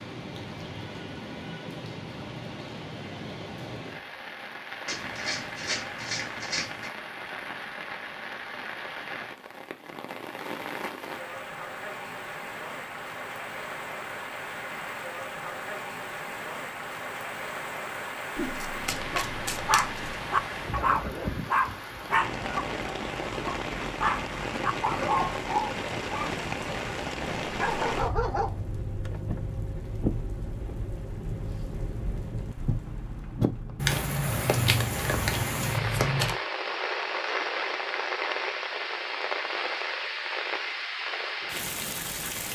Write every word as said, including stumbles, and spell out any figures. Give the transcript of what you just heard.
(no speech)